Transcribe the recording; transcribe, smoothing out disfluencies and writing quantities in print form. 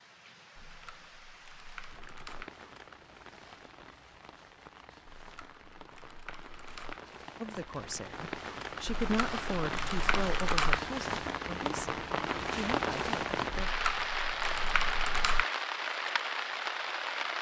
Of the corsair, she could not afford to throw over her cousin, Odysseus, who had the heart of